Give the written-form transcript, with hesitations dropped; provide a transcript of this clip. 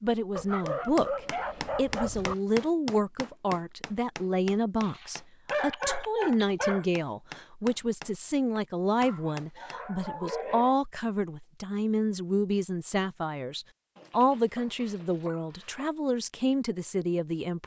But it was not a book. It was a little work of art that lay in a box, a toy nightingale, which was to sing like a live one, but it was all covered with diamonds, rubies, and sapphires. All the countries of the world travelers came to the city of the emperor